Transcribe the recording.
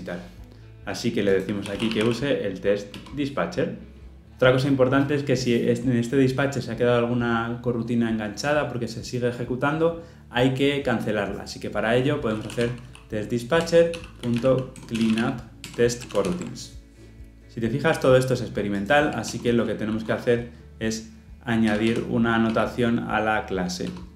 Así que le decimos aquí que use el test dispatcher. Otra cosa importante es que si en este dispatcher se ha quedado alguna corrutina enganchada porque se sigue ejecutando, hay que cancelarla. Así que para ello podemos hacer testdispatcher.cleanup_test_coroutines. Si te fijas, todo esto es experimental, así que lo que tenemos que hacer es añadir una anotación a la clase.